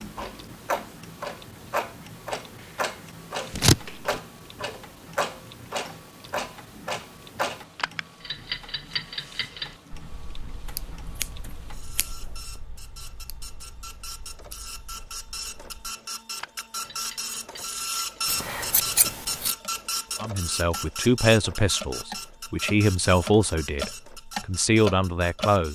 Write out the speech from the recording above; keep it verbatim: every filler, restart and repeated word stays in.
Himself with two pairs of pistols, which he himself also did, concealed under their clothes.